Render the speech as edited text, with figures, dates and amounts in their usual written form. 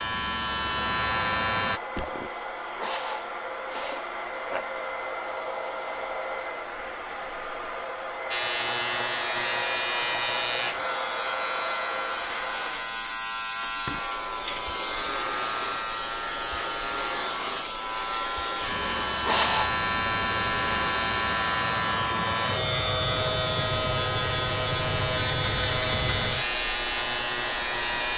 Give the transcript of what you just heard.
(no speech)